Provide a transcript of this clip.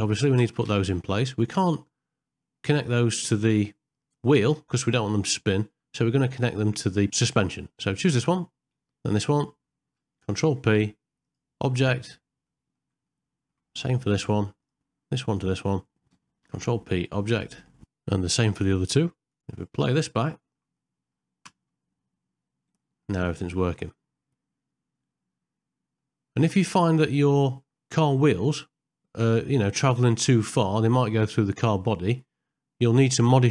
Obviously, we need to put those in place. We can't connect those to the wheel because we don't want them to spin. So we're going to connect them to the suspension. So choose this one, then this one, Control P, Object, same for this one to this one, Control P, Object, and the same for the other two. If we play this back, now everything's working. And if you find that your car wheels, traveling too far, they might go through the car body, you'll need to modify